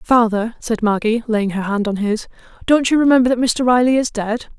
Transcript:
"Father," said Maggie, laying her hand on his, "don't you remember that Mr. Riley is dead?"